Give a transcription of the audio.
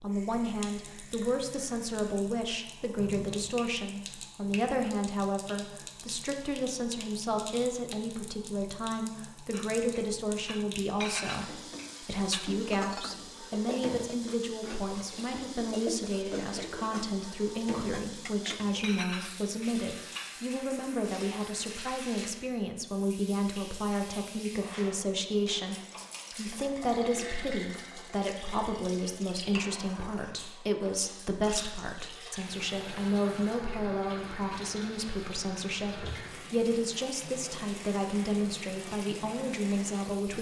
On the one hand, the worse the censorable wish, the greater the distortion. On the other hand, however, the stricter the censor himself is at any particular time, the greater the distortion will be also. It has few gaps, and many of its individual points might have been elucidated as to content through inquiry, which, as you know, was omitted. You will remember that we had a surprising experience when we began to apply our technique of free association. You think that it is a pity, that it probably was the most interesting part. It was the best part. Censorship, I know of no parallel in the practice of newspaper censorship, yet it is just this type that I can demonstrate by the only dream example which